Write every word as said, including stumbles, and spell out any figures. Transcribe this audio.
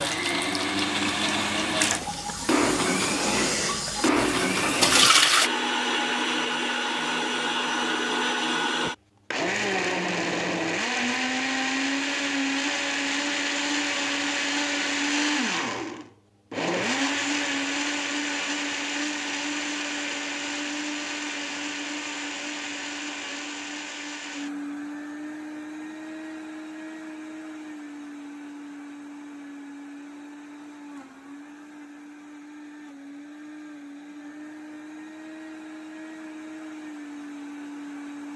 (no speech)